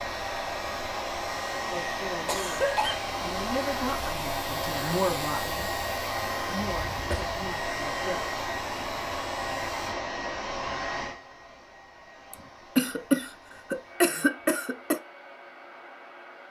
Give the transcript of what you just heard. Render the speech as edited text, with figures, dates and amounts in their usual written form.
never bought my hat until more bought me. More.